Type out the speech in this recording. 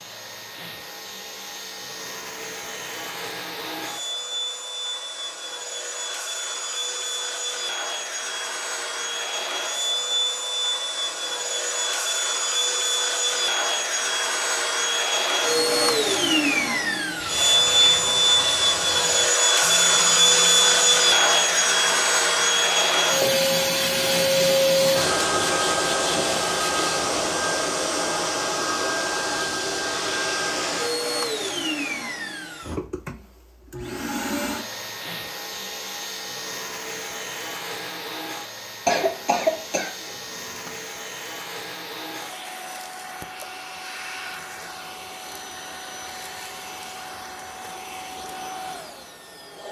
(no speech)